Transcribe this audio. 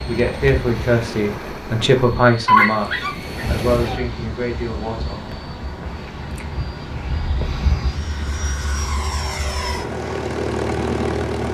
We get fearfully thirsty and chip up ice on the marsh, as well as drinking a great deal of water.